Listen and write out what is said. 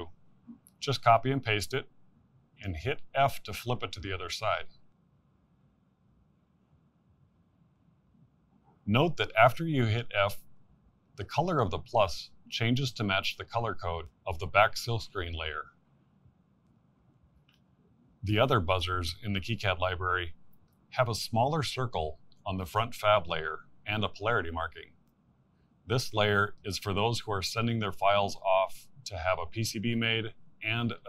just copy and paste it and hit F to flip it to the other side. Note that after you hit F, the color of the plus changes to match the color code of the back silkscreen layer. The other buzzers in the KiCad library have a smaller circle on the front fab layer and a polarity marking. This layer is for those who are sending their files off to have a PCB made and